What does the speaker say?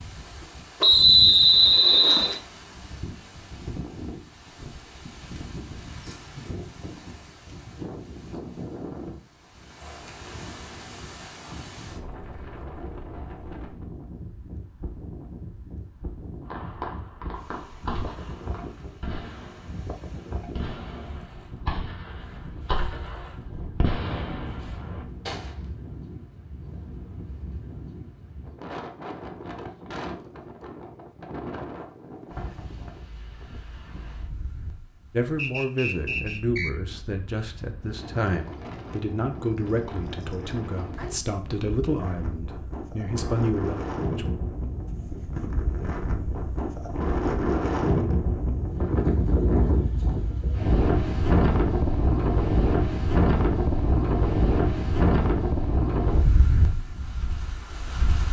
Never more vivid and numerous than just at this time. They did not go directly to Tortuga, but stopped at a little island near Hispaniola, which